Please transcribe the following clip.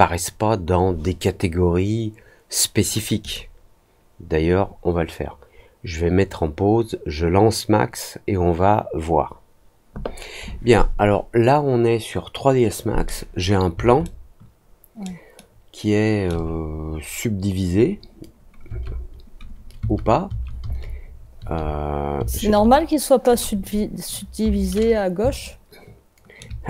n'apparaissent pas dans des catégories spécifiques. D'ailleurs, on va le faire. Je vais mettre en pause, je lance Max et on va voir. Bien, alors là on est sur 3ds Max, j'ai un plan qui est subdivisé ou pas. C'est normal qu'il soit pas subdivisé à gauche?